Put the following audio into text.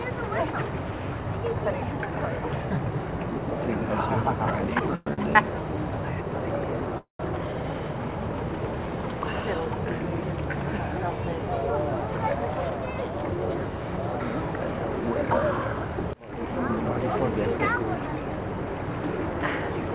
(no speech)